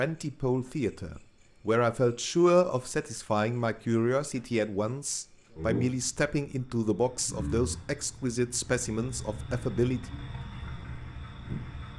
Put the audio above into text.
20-pole theater, where I felt sure of satisfying my curiosity at once by merely stepping into the box of those exquisite specimens of affability.